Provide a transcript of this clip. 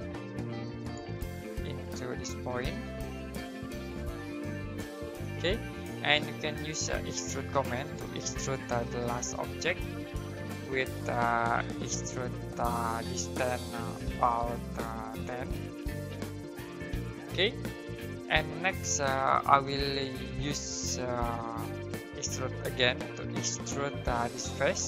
into this point. Okay, and you can use extrude command to extrude the last object with extrude distance about 10. Okay, and next I will use extrude again to extrude this face.